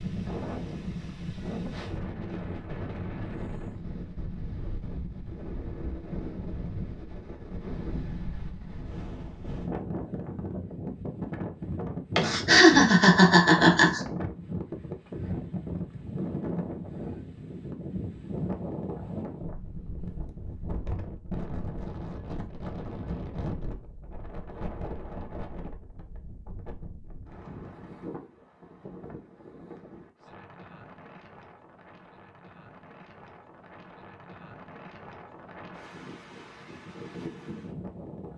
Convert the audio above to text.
(no speech)